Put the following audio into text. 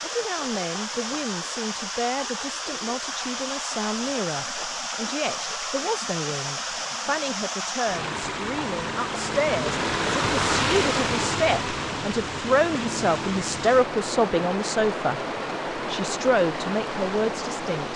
Every now and then the wind seemed to bear the distant multitudinous sound nearer, and yet there was no wind. Fanny had returned, screaming, upstairs, as if pursued at every step, and had thrown herself in hysterical sobbing on the sofa. She strove to make her words distinct,